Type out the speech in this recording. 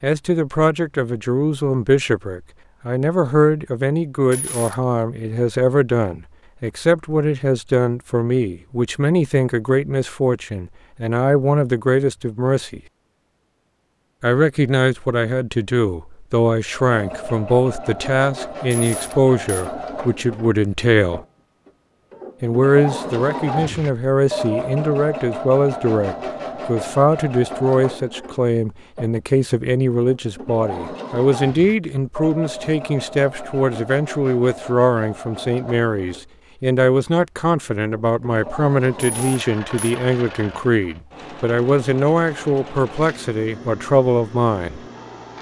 As to the project of a Jerusalem bishopric, I never heard of any good or harm it has ever done, except what it has done for me, which many think a great misfortune, and I one of the greatest of mercy. I recognized what I had to do, though I shrank from both the task and the exposure which it would entail. And whereas the recognition of heresy, indirect as well as direct, goes far to destroy such claim in the case of any religious body, I was indeed in prudence taking steps towards eventually withdrawing from St. Mary's, and I was not confident about my permanent adhesion to the Anglican creed, but I was in no actual perplexity or trouble of mind.